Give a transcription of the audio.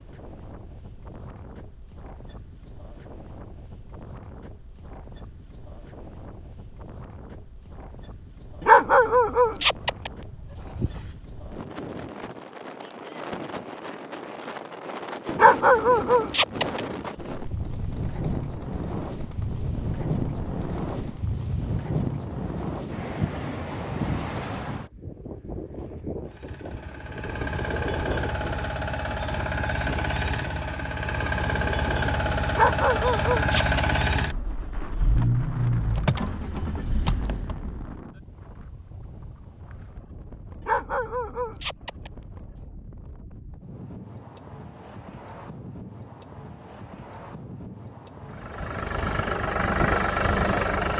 (no speech)